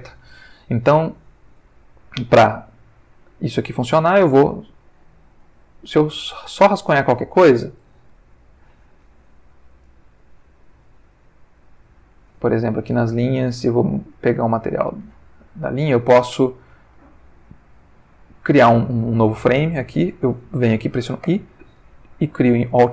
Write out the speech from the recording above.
Então, para isso aqui funcionar, se eu só rascunhar qualquer coisa, por exemplo, aqui nas linhas, se eu vou pegar o material da linha, eu posso criar um novo frame aqui, eu venho aqui, pressiono I e crio em Alt